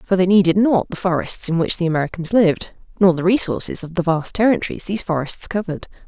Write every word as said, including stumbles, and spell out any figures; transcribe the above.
for they needed not the forests in which the Americans lived, nor the resources of the vast territories these forests covered,